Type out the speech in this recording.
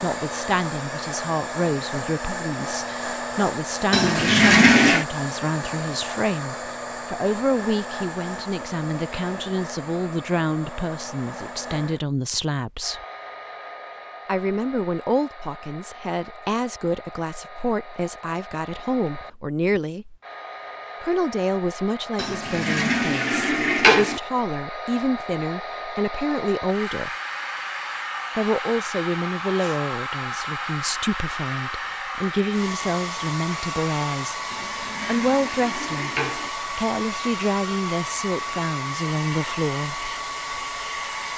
notwithstanding that his heart rose with repugnance, notwithstanding the shudder that sometimes ran through his frame. For over a week he went and examined the countenance of all the drowned persons extended on the slabs. I remember when old Hawkins had as good a glass of port as I've got at home, or nearly. Colonel Dale was much like his brother in face. It was taller, even thinner, and apparently older. There were also women of the lower orders, looking stupefied and giving themselves lamentable airs, and well-dressed ladies, carelessly dragging their silk gowns along the floor.